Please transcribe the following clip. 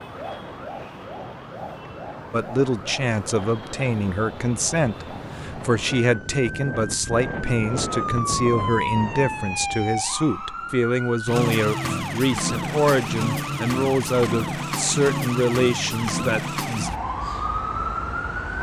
but little chance of obtaining her consent, for she had taken but slight pains to conceal her indifference to his suit. Feeling was only of recent origin and rose out of certain relations that